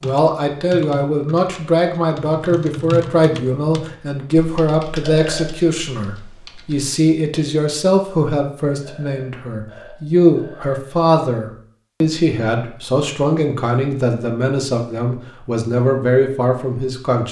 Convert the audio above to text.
Well, I tell you, I will not drag my daughter before a tribunal and give her up to the executioner. You see, it is yourself who have first named her. You, her father. He had, so strong and cunning that the menace of them was never very far from his conscience.